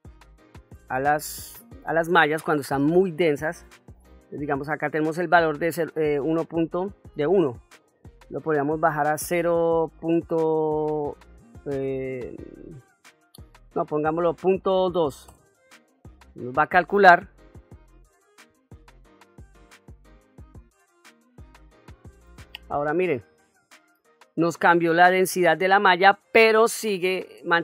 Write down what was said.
a las mallas cuando están muy densas. Digamos, acá tenemos el valor de 1. Lo podríamos bajar a 0. No, pongámoslo 0.2. Nos va a calcular. Ahora miren, nos cambió la densidad de la malla, pero sigue manteniendo